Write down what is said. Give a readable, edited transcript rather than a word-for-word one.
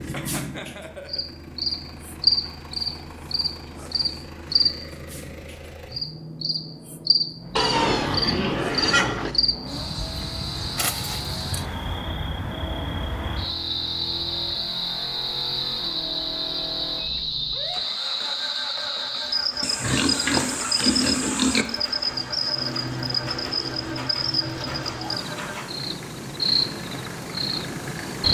(no speech)